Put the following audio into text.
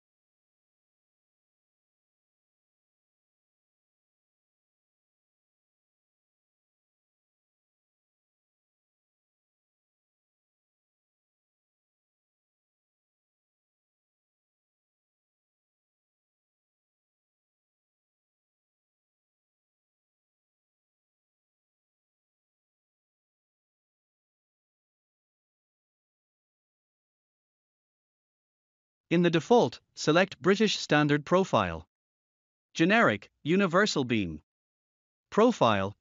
In the default, select British Standard Profile. Generic, Universal Beam. Profile,